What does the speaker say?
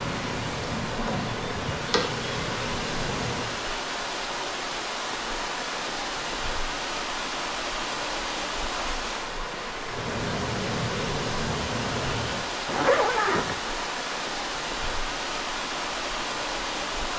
(no speech)